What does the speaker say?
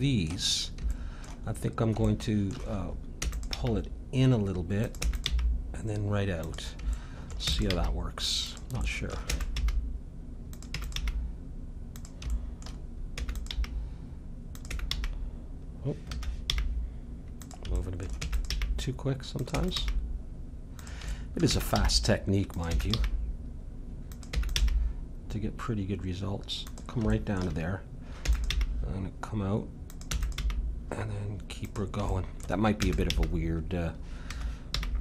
these. I think I'm going to pull it in a little bit and then right out. See how that works. Not sure. Oh, moving a bit too quick sometimes. It is a fast technique, mind you, to get pretty good results. Come right down to there. I'm going to come out and then keep her going. That might be a bit of a weird